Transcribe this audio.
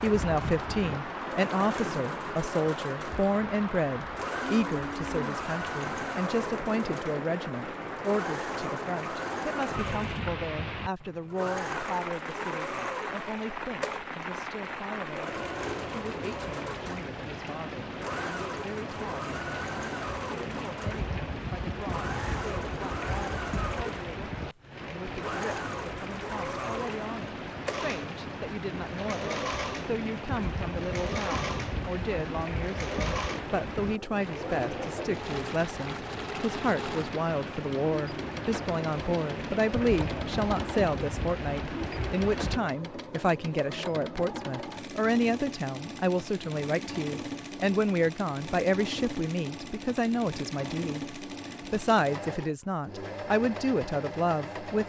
He was now 15, an officer, a soldier, born and bred, eager to serve his country, and just appointed to a regiment, ordered to the front. It must be comfortable there, after the roar and clatter of the city, and only think of the still quiet of it. He was 18 years younger than his father, and was very tall and handsome. He could pull anything by the broad, clear black bottom and hardly a wrinkle, and with the grip of the coming house already on it. Strange that you did not know of it, though you come from the little town, or did long years ago. But though he tried his best to stick to his lessons, his heart was wild for the war. Is going on board, but I believe shall not sail this fortnight, in which time, if I can get ashore at Portsmouth, or any other town, I will certainly write to you, and when we are gone, by every ship we meet, because I know it is my duty. Besides, if it is not, I would do it out of love, with